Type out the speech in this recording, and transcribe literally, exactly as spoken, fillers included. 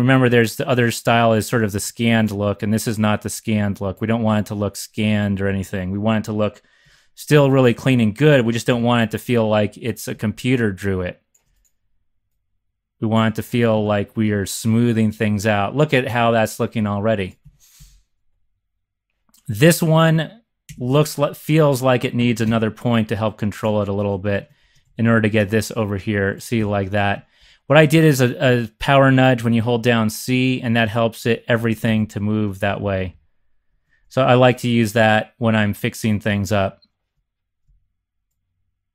Remember, there's the other style is sort of the scanned look, and this is not the scanned look. We don't want it to look scanned or anything. We want it to look still really clean and good. We just don't want it to feel like it's a computer drew it. We want it to feel like we are smoothing things out. Look at how that's looking already. This one looks like, feels like it needs another point to help control it a little bit in order to get this over here. See, like that. What I did is a, a power nudge when you hold down C, and that helps it everything to move that way. So I like to use that when I'm fixing things up.